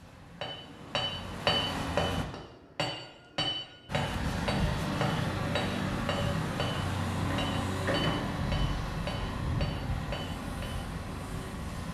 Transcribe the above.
(no speech)